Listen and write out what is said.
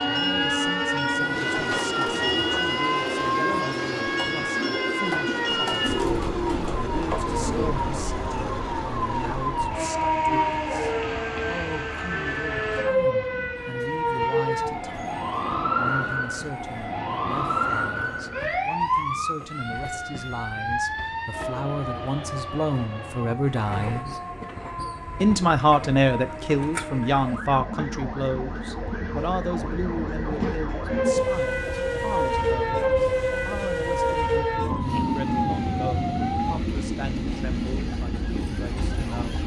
Certain and the rest is lies. The flower that once is blown forever dies. Into my heart an air that kills from yon far country blows. What are those blue remembered hills and spires far as those? Far in the western blue, red long ago, poplar standing trembled like a blue drapes to know.